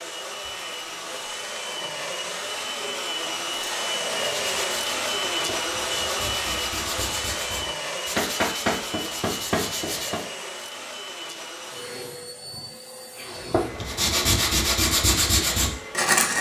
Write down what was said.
(no speech)